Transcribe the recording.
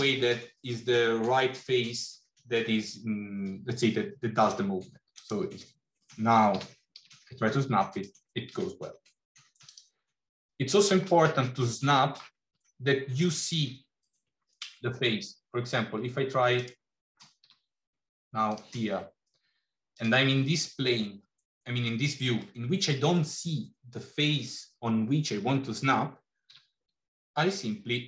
way that is the right face that is, let's say, that does the movement. So now I try to snap it, it goes well. It's also important to snap that you see the face. For example, if I try now here, and I'm in this plane, I mean in this view, in which I don't see the face on which I want to snap, I simply